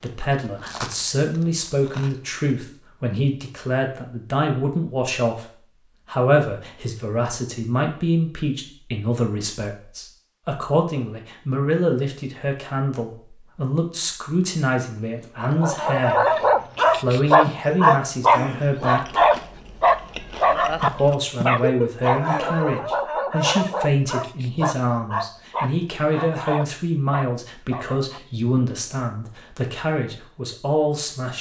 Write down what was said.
The peddler had certainly spoken the truth when he declared that the dye wouldn't wash off. However, his veracity might be impeached in other respects. Accordingly, Marilla lifted her candle and looked scrutinizingly at Anne's hair, flowing in heavy masses down her back. The horse ran away with her in the carriage, and she fainted in his arms, and he carried her home 3 miles because, you understand, the carriage was all smashed